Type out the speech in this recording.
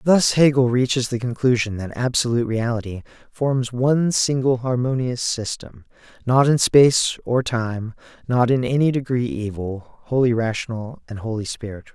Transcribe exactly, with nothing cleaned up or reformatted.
Thus, Hegel reaches the conclusion that absolute reality forms one single harmonious system, not in space or time, not in any degree evil, wholly rational and wholly spiritual.